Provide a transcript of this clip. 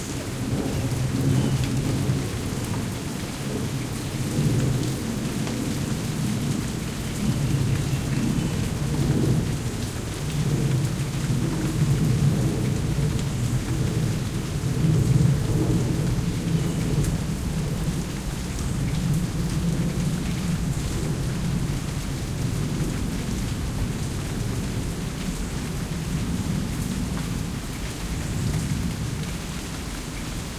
(no speech)